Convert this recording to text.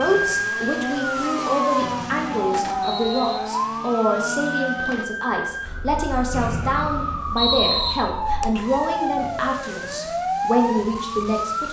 Boats, which we flew over the angles of the rocks or salient points of ice, letting ourselves down by their help and drawing them after us when we reached the next foot.